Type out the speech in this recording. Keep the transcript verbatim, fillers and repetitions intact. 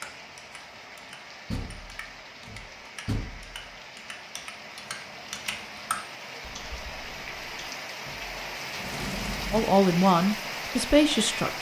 All, all in one, the spacious structure